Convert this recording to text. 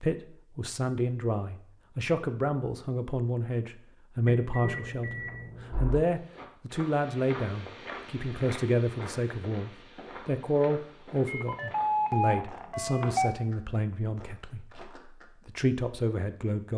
pit was sandy and dry. A shock of brambles hung upon one hedge and made a partial shelter. And there the two lads lay down, keeping close together for the sake of warmth, their quarrel all forgotten. Late, the sun was setting in the plain beyond Ketley. The treetops overhead glowed gold.